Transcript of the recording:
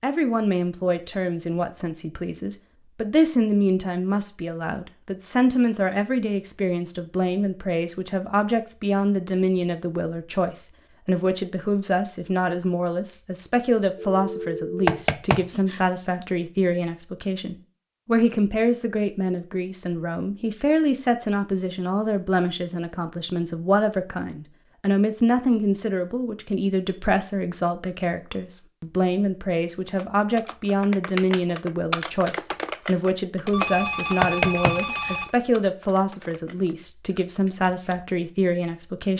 Every one may employ terms in what sense he pleases, but this in the meantime must be allowed, that sentiments are every day experienced of blame and praise which have objects beyond the dominion of the will or choice, and of which it behooves us, if not as moralists, as speculative philosophers at least, to give some satisfactory theory and explication. Where he compares the great men of Greece and Rome, he fairly sets in opposition all their blemishes and accomplishments of whatever kind, and omits nothing considerable which can either depress or exalt their characters. Blame and praise which have objects beyond the dominion of the will or choice, and of which it behooves us, if not as moralists, as speculative philosophers at least, to give some satisfactory theory and explication.